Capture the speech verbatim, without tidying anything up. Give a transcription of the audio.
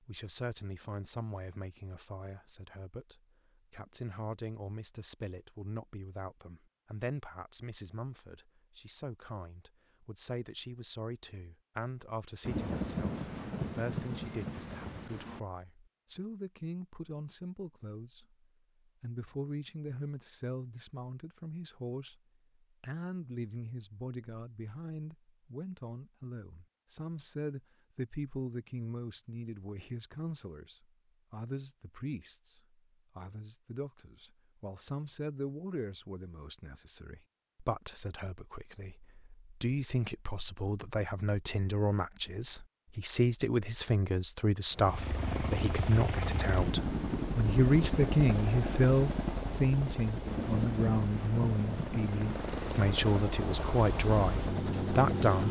"We shall certainly find some way of making a fire," said Herbert. "Captain Harding or Mister Spilett will not be without them. And then perhaps Missus Mumford, she's so kind, would say that she was sorry too, and, after seating herself, the first thing she did was to have a good cry." So the king put on simple clothes, and before reaching the hermit's cell dismounted from his horse, and, leaving his bodyguard behind, went on alone. Some said the people the king most needed were his counselors, others the priests, others the doctors, while some said the warriors were the most necessary. "But," said Herbert quickly, "do you think it possible that they have no tinder or matches?" He seized it with his fingers through the stuff, but he could not get it out. When he reached the king, he fell fainting on the ground, moaning feebly. He made sure that it was quite dry. That done,